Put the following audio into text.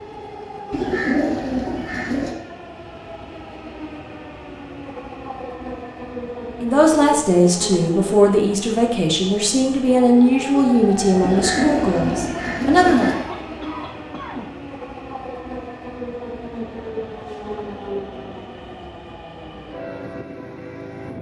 In those last days, too, before the Easter vacation, there seemed to be an unusual unity among the schoolgirls. Another one.